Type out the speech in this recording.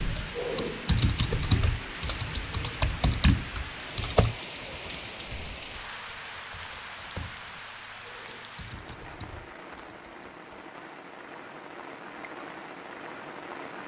(no speech)